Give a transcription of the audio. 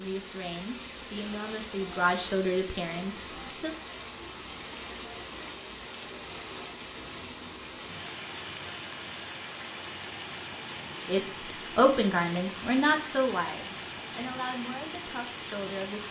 Miss Rain, the enormously broad-shouldered appearance, still its open garments were not so wide, and allowed more of the puffed shoulder of the